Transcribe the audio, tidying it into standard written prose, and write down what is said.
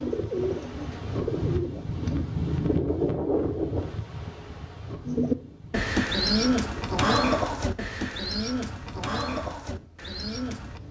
(no speech)